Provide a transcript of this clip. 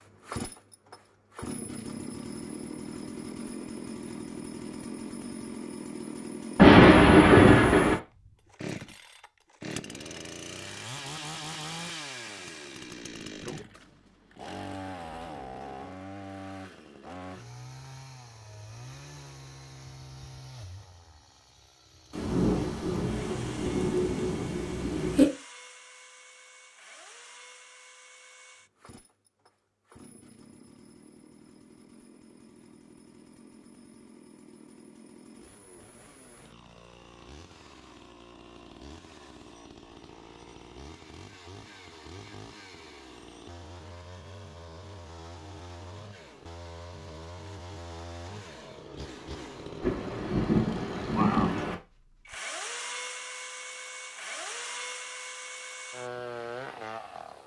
(no speech)